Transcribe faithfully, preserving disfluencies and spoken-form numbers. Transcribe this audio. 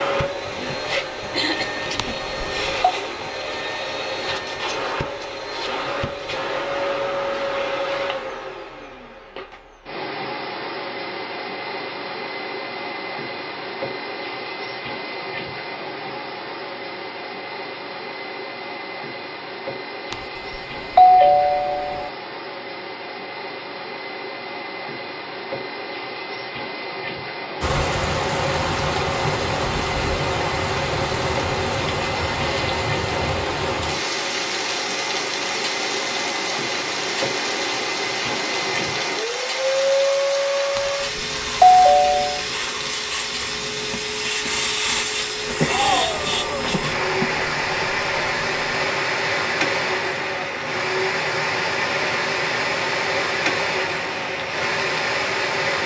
(no speech)